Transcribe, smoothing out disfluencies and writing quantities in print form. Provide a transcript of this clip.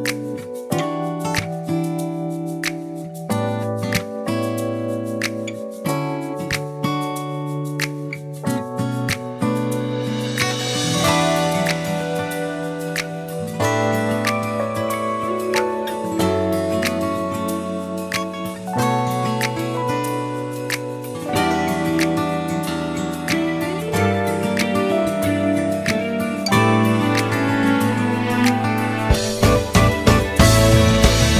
(no speech)